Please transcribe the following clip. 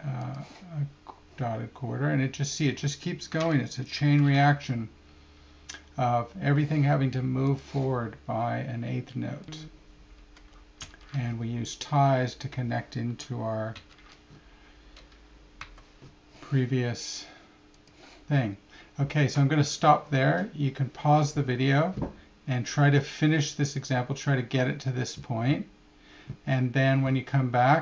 dotted quarter, and it just keeps going. It's a chain reaction of everything having to move forward by an eighth note. And we use ties to connect into our previous thing. Okay, so I'm going to stop there. You can pause the video and try to finish this example, try to get it to this point. And then when you come back,